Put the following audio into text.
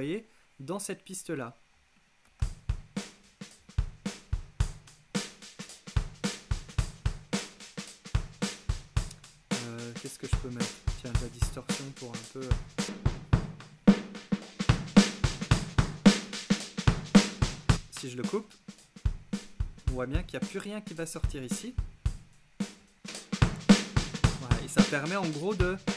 voyez, dans cette piste-là. Qu'est-ce que je peux mettre? Tiens, de la distorsion pour un peu... Si je le coupe, on voit bien qu'il n'y a plus rien qui va sortir ici. Voilà, et ça permet en gros de